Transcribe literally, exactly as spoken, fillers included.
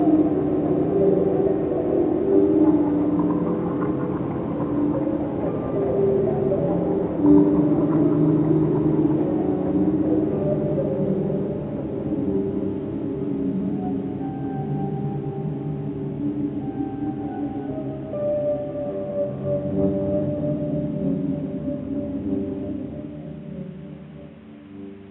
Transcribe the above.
(no speech)